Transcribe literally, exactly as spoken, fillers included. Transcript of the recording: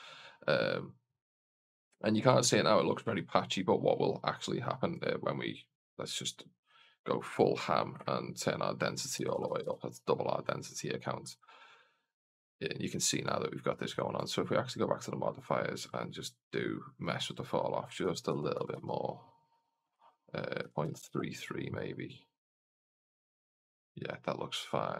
Um, and you can't see it now, it looks very patchy, but what will actually happen uh, when we, let's just go full ham and turn our density all the way up, let's double our density account. Yeah, you can see now that we've got this going on. So if we actually go back to the modifiers and just do mess with the fall off just a little bit more, uh, zero point three three maybe. Yeah, that looks fine.